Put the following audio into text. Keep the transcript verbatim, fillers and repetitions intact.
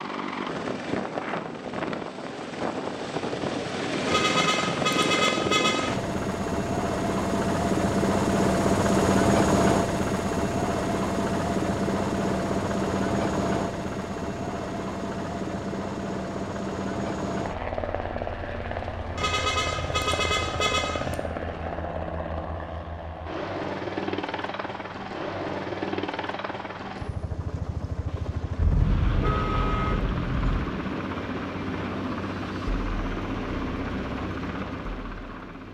(no speech)